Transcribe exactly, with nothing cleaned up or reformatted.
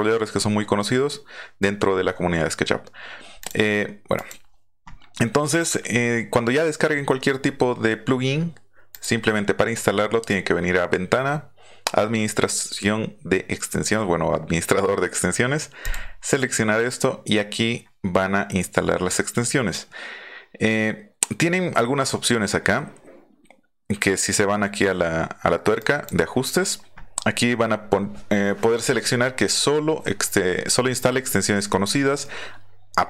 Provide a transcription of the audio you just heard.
desarrolladores que son muy conocidos dentro de la comunidad de SketchUp. Eh, bueno, entonces eh, cuando ya descarguen cualquier tipo de plugin, simplemente para instalarlo tienen que venir a Ventana, Administración de extensiones, bueno, Administrador de extensiones, seleccionar esto y aquí van a instalar las extensiones. Eh, tienen algunas opciones acá, que si se van aquí a la, a la tuerca de ajustes, aquí van a pon, eh, poder seleccionar que solo, este, solo instale extensiones conocidas,